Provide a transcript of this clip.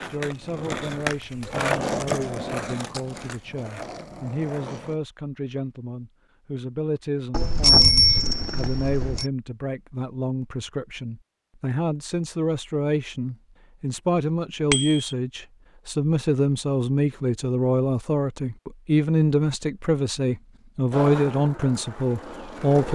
During several generations, the Knights Warriors had been called to the chair, and he was the first country gentleman whose abilities and acquirements had enabled him to break that long prescription. They had, since the Restoration, in spite of much ill usage, submitted themselves meekly to the royal authority, even in domestic privacy, avoided on principle all